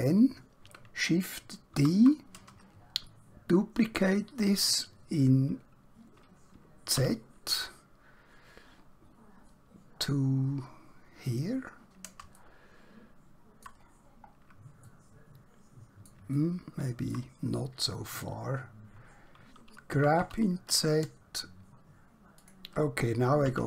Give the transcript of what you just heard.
N, Shift D, duplicate this in Z to here. Maybe not so far. Grab in Z. Okay, now I go